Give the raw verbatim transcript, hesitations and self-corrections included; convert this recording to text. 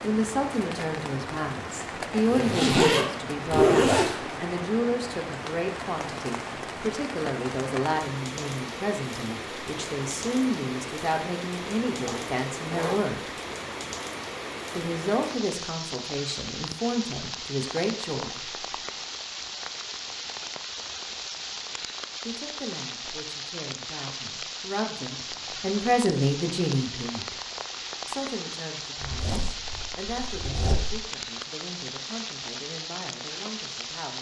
When the Sultan returned to his palace, he ordered his jewels to be brought out, and the jewelers took a great quantity, particularly those Aladdin and King had present him, which they soon used without making any black dance in their work. The result of his consultation informed him, to his great joy. He took the lamp which he carried about him, rubbed it, and presently the genie appeared. Sultan returned to the palace, and after returning frequently to the window to contemplate and admire the wonderful power